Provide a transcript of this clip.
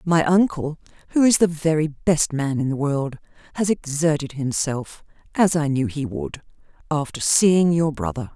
My uncle, who is the very best man in the world, has exerted himself, as I knew he would, after seeing your brother.